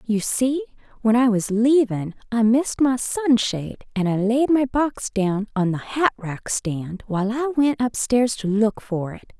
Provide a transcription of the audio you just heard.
You see, when I was leaving, I missed my sunshade, and I laid my box down on the hat rack stand while I went upstairs to look for it.